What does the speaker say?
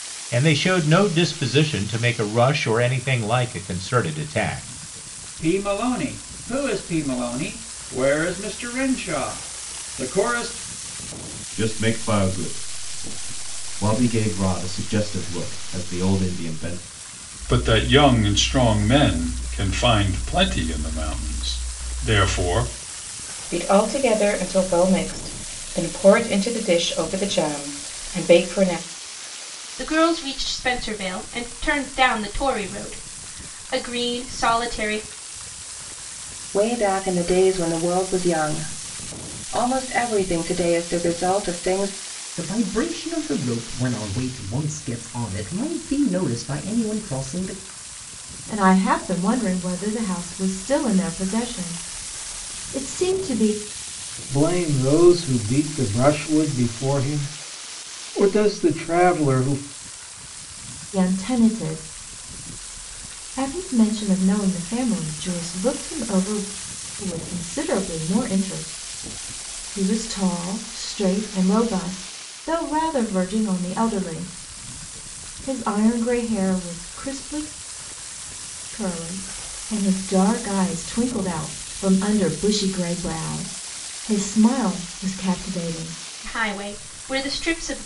and they showed no disposition to make a rush or anything like a concerted attack. P. Maloney. Who is P. Maloney? Where is Mr. Renshaw? The chorus. Just make fire good. Wabi gave Rod a suggestive look as the old Indian bent. But that young and strong men can find plenty in the mountains. Therefore, beat all together until well mixed, then pour it into the dish over the jam, and bake for an hour. The girls reached Spencervale and turned down the Tory road. A green, solitary... Way back in the days when the world was young. Almost everything today is the result of things... The vibration of the rope when our weight once gets on it might be noticed by anyone crossing the... And I have been wondering whether the house was still in their possession. It seemed to be... Blame those who beat the brushwood before him? Or does the traveler who... The untenanted. At his mention of knowing the family, Joyce looked him over with considerably more interest. He was tall, straight, and robust, though rather verging on the elderly. His iron-gray hair was crisply curly, and his dark eyes twinkled out from under bushy gray brows. His smile was captivating. Highway, where the strips of